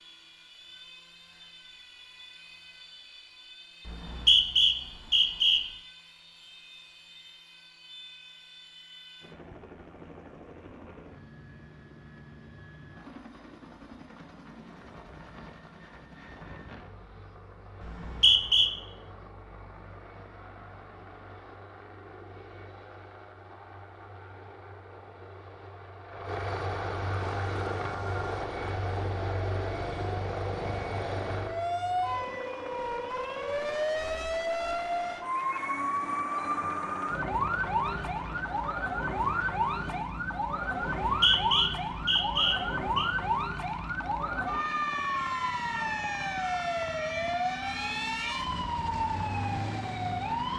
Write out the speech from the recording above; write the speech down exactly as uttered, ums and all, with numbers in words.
(no speech)